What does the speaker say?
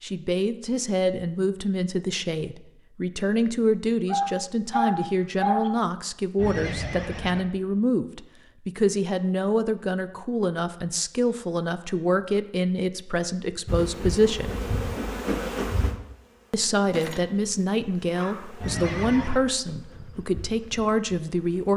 She bathed his head and moved him into the shade, returning to her duties just in time to hear General Knox give orders that the cannon be removed, because he had no other gunner cool enough and skillful enough to work it in its present exposed position. He decided that Miss Nightingale was the one person who could take charge of the reorganization